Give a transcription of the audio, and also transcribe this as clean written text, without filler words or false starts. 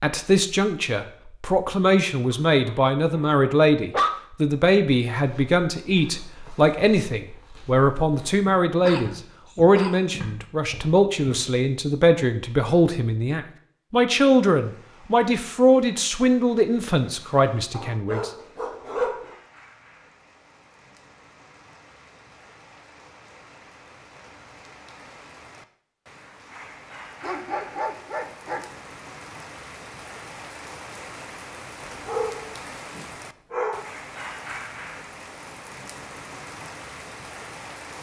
At this juncture, proclamation was made by another married lady that the baby had begun to eat like anything, whereupon the two married ladies, already mentioned, rushed tumultuously into the bedroom to behold him in the act. "My children! My defrauded, swindled infants!" cried Mr. Kenwigs.